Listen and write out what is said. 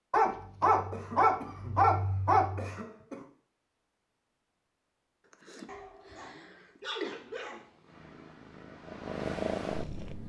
(no speech)